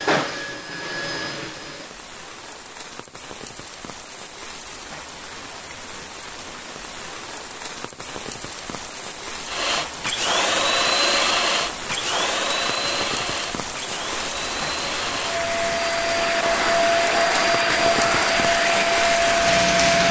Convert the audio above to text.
(no speech)